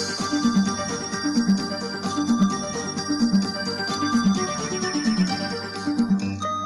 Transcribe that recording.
(no speech)